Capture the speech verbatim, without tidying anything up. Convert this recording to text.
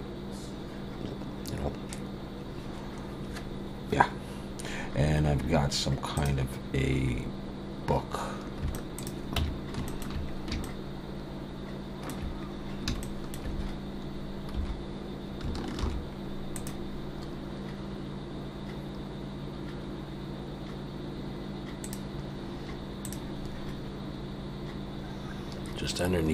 You know, yeah. And I've got some kind of a book. Just underneath